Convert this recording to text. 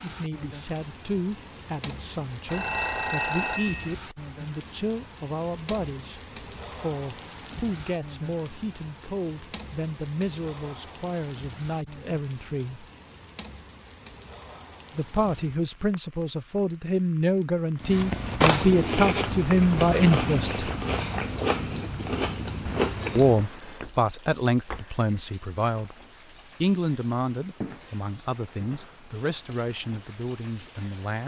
It may be said too, added Sancho, that we eat it in the chill of our bodies, for who gets more heat and cold than the miserable squires of knight errantry? The party whose principles afforded him no guarantee will be attached to him by interest. War, but at length diplomacy prevailed. England demanded, among other things, the restoration of the buildings and the land